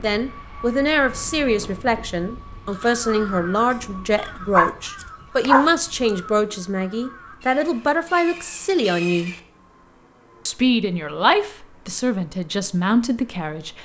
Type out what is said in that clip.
Then, with an air of serious reflection, unfastening her large jet brooch, "But you must change brooches, Maggie. That little butterfly looks silly on you." "Speed in your life!" The servant had just mounted the carriage.